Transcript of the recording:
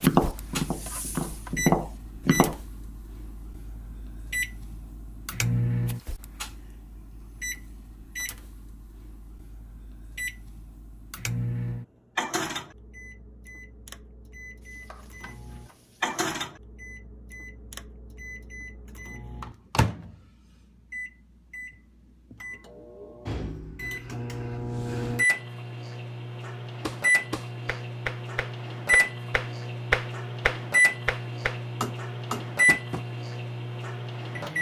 (no speech)